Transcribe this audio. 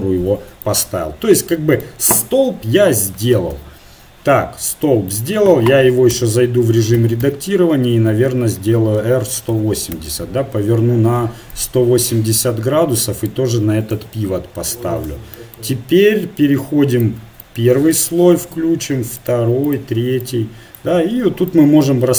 его поставил. То есть, как бы, столб я сделал. Так, столб сделал. Я его еще зайду в режим редактирования и, наверное, сделаю R180. Да, поверну на 180 градусов и тоже на этот пивот поставлю. Теперь переходим, первый слой включим, второй, третий. Да, и вот тут мы можем